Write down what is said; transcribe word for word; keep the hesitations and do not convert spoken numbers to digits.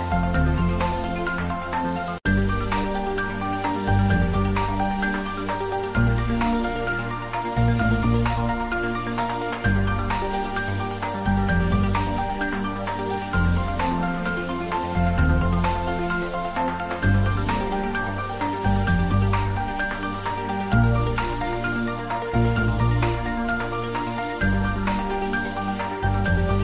(no speech)